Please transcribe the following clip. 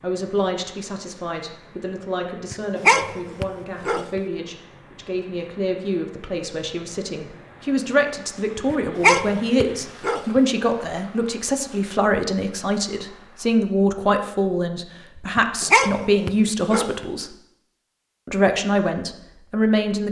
I was obliged to be satisfied with the little I could discern of her through the one gap in the foliage, which gave me a clear view of the place where she was sitting. She was directed to the Victoria ward where he is, and when she got there, looked excessively flurried and excited, seeing the ward quite full and perhaps not being used to hospitals. The direction I went, and remained in the